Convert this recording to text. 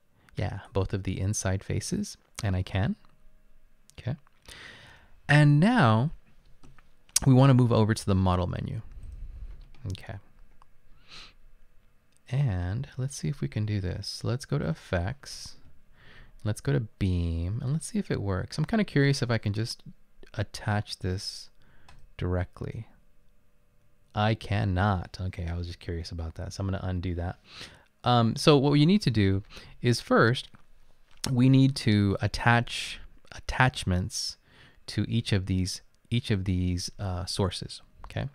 Yeah, both of the inside faces, and I can. Okay. And now we want to move over to the model menu. Okay. And let's see if we can do this. Let's go to Effects. Let's go to Beam, and let's see if it works. I'm kind of curious if I can just attach this directly. I cannot. Okay, I was just curious about that, so I'm going to undo that. So what you need to do is first, we need to attach attachments to each of these sources. Okay,